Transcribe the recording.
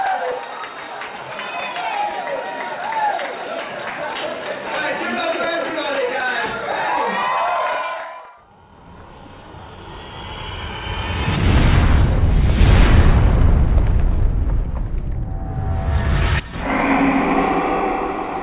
(no speech)